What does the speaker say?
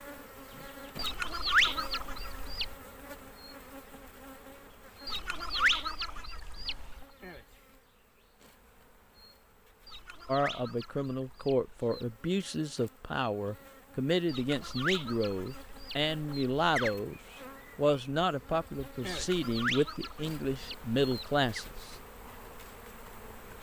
Of a criminal court for abuses of power committed against Negroes and mulattoes was not a popular proceeding with the English middle classes.